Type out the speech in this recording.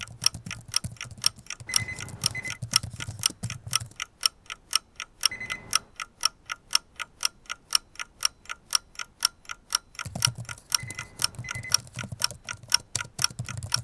(no speech)